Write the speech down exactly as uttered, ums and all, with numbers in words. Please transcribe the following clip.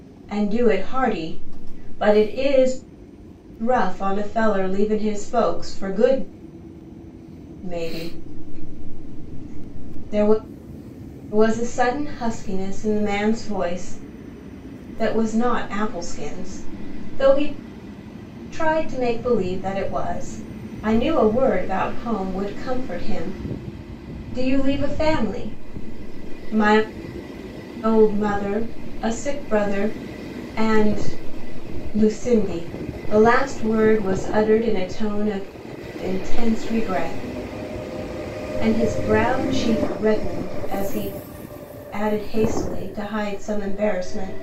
and do it hearty, but it is rough on a feller leaving his folks for good, maybe. There was a sudden huskiness in the man's voice that was not Appleskin's, though he tried to make believe that it was. I knew a word about home would comfort him. Do you leave a family? My old mother, a sick brother, and Lucindy. The last word was uttered in a tone of intense regret, and his brown cheek reddened as he added hastily to hide some embarrassment.